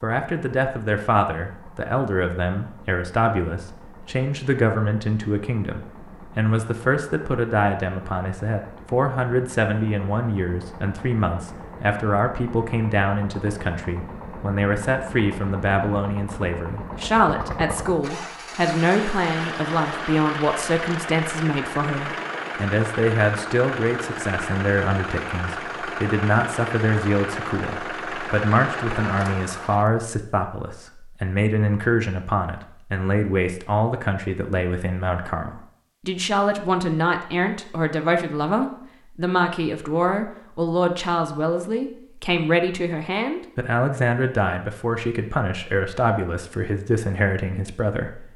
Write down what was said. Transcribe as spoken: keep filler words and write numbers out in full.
For after the death of their father, the elder of them, Aristobulus, changed the government into a kingdom, and was the first that put a diadem upon his head, four hundred seventy and one years and three months after our people came down into this country, when they were set free from the Babylonian slavery. Charlotte, at school, had no plan of life beyond what circumstances made for her. And as they had still great success in their undertakings, they did not suffer their zeal to cool, but marched with an army as far as Scythopolis, and made an incursion upon it, and laid waste all the country that lay within Mount Carmel. Did Charlotte want a knight-errant or a devoted lover? The Marquis of Douro, or Lord Charles Wellesley, came ready to her hand? But Alexandra died before she could punish Aristobulus for his disinheriting his brother,